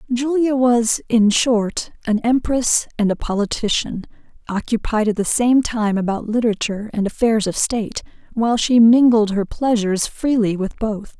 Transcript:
Julia was, in short, an empress and a politician, occupied at the same time about literature and affairs of state, while she mingled her pleasures freely with both.